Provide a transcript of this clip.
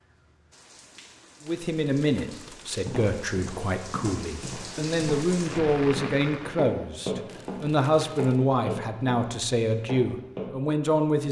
"With him in a minute," said Gertrude quite coolly, and then the room door was again closed, and the husband and wife had now to say adieu, and went on with his